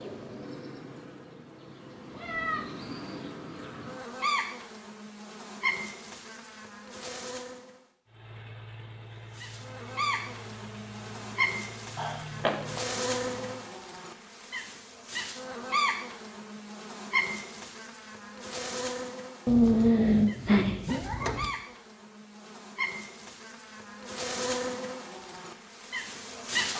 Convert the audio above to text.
(no speech)